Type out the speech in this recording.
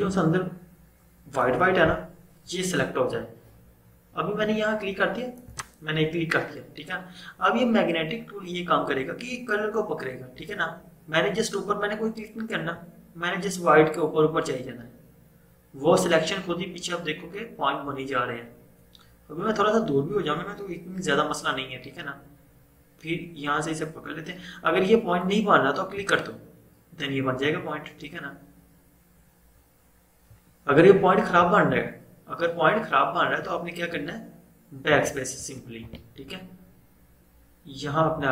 अंदर वाइट है ना, ये सिलेक्ट हो जाए। अभी मैंने यहाँ क्लिक कर दिया, मैंने क्लिक कर दिया, ठीक है। अब ये मैग्नेटिक टूल ये काम करेगा कि कलर को पकड़ेगा, ठीक है ना। मैंने जस्ट ऊपर मैंने कोई क्लिक नहीं करना, मैंने जस्ट वाइट के ऊपर चाहिए जाना है। वो सिलेक्शन खुद ही पीछे आप देखोगे पॉइंट बनी जा रहे हैं। अभी मैं थोड़ा सा दूर भी हो जाऊंगा तो इतनी ज्यादा मसला नहीं है, ठीक है ना। फिर यहाँ से इसे पकड़ लेते हैं। अगर ये पॉइंट नहीं बनना तो क्लिक कर दो, देन ये बन जाएगा पॉइंट, ठीक है ना। अगर ये पॉइंट खराब बन रहा है, अगर पॉइंट खराब बन रहा है तो आपने क्या करना है, बैक स्पेस सिंपली, ठीक है। यहाँ अपने